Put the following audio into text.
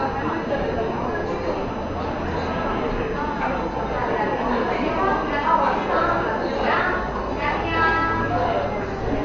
(no speech)